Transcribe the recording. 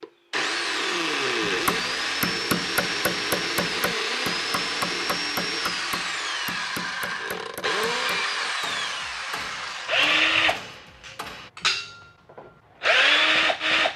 (no speech)